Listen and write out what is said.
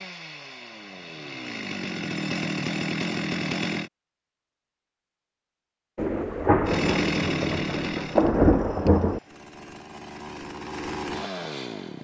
(no speech)